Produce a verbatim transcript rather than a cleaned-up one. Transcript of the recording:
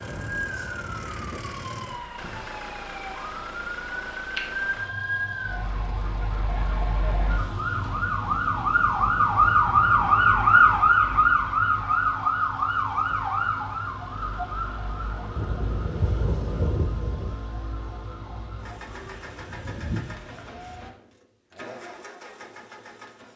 (no speech)